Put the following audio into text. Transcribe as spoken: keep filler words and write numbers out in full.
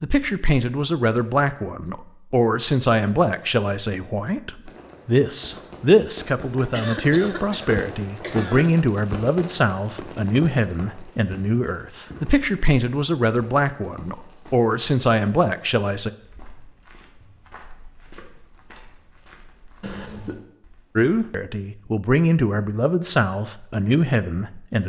The picture painted was a rather black one, or since I am black, shall I say white? This, this, coupled with our material prosperity, will bring into our beloved South a new heaven and a new earth. The picture painted was a rather black one, or since I am black, shall I say prosperity will bring into our beloved South a new heaven and a